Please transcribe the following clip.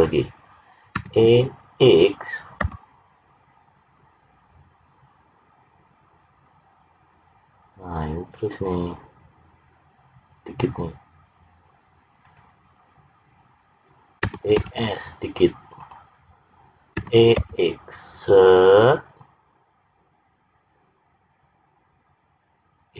होगी ax ini terus nih dikit nih x dikit ax set